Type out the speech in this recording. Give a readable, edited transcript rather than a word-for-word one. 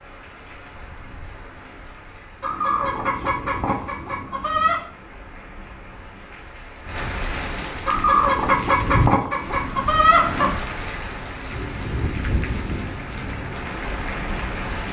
(no speech)